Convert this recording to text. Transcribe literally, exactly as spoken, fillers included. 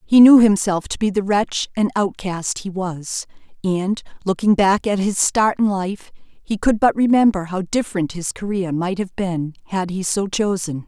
He knew himself to be the wretch and outcast he was, and, looking back at his start in life, he could but remember how different his career might have been had he so chosen.